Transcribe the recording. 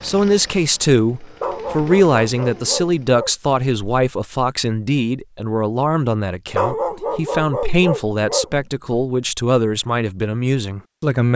So in this case too, for realizing that the silly ducks thought his wife a fox indeed, and were alarmed on that account, he found painful that spectacle which to others might have been amusing. Like a